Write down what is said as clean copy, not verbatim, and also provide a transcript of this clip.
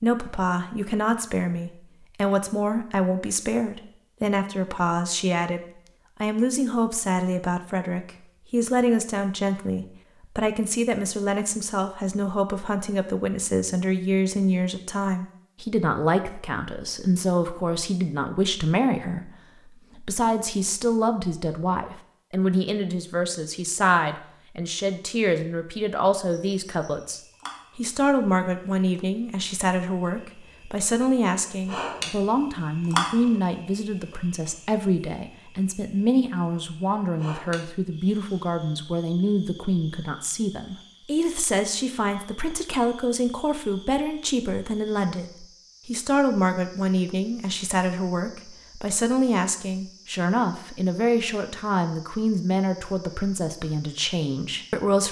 No, Papa, you cannot spare me. And what's more, I won't be spared. Then after a pause, she added, I am losing hope sadly about Frederick. He is letting us down gently, but I can see that Mr. Lennox himself has no hope of hunting up the witnesses under years and years of time. He did not like the Countess, and so, of course, he did not wish to marry her. Besides, he still loved his dead wife, and when he ended his verses, he sighed and shed tears and repeated also these couplets. He startled Margaret one evening as she sat at her work by suddenly asking, For a long time, the Green Knight visited the princess every day and spent many hours wandering with her through the beautiful gardens where they knew the queen could not see them. Edith says she finds the printed calicos in Corfu better and cheaper than in London. He startled Margaret one evening as she sat at her work by suddenly asking, Sure enough, in a very short time the queen's manner toward the princess began to change. It rose